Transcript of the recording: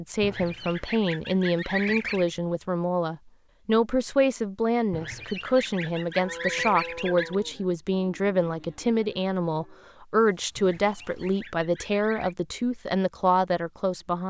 save him from pain in the impending collision with Romola. No persuasive blandness could cushion him against the shock towards which he was being driven like a timid animal, urged to a desperate leap by the terror of the tooth and the claw that are close behind.